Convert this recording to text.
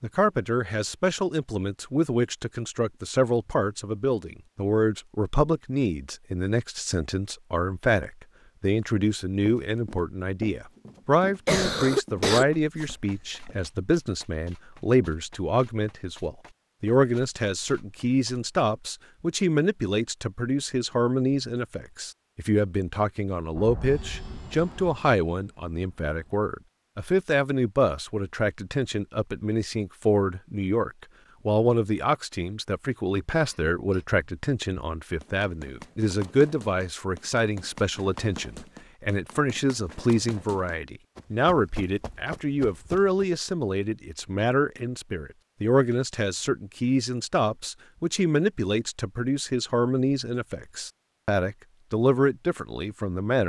The carpenter has special implements with which to construct the several parts of a building. The words "Republic needs" in the next sentence are emphatic. They introduce a new and important idea. Strive to increase the variety of your speech as the businessman labors to augment his wealth. The organist has certain keys and stops which he manipulates to produce his harmonies and effects. If you have been talking on a low pitch, jump to a high one on the emphatic word. A Fifth Avenue bus would attract attention up at Minisink Ford, New York, while one of the aux teams that frequently pass there would attract attention on Fifth Avenue. It is a good device for exciting special attention, and it furnishes a pleasing variety. Now repeat it after you have thoroughly assimilated its matter and spirit. The organist has certain keys and stops which he manipulates to produce his harmonies and effects. Emphatic, deliver it differently from the manner